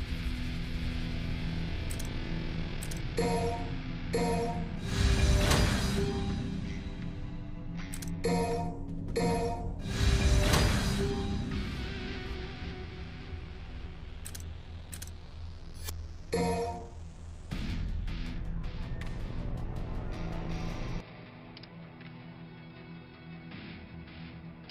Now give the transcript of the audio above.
(no speech)